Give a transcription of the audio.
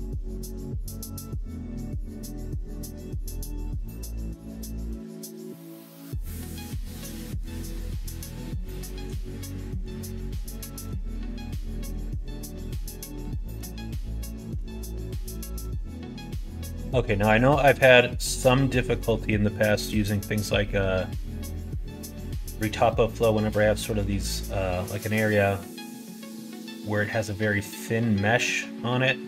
Okay, now I know I've had some difficulty in the past using things like Retopo Flow whenever I have sort of these, like an area where it has a very thin mesh on it.